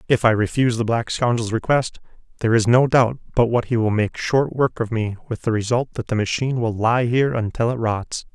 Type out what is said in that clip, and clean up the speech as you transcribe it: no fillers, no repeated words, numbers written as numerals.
If I refuse the black scoundrel's request, there is no doubt but what he will make short work of me, with the result that the machine will lie here until it rots.